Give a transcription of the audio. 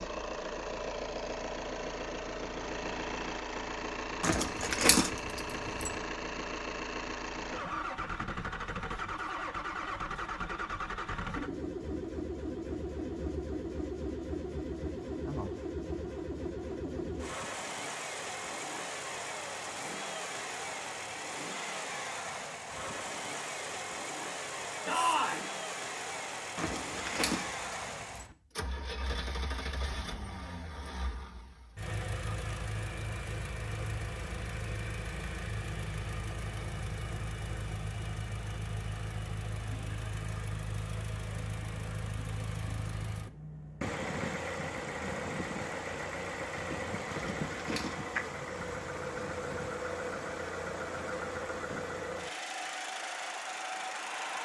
(no speech)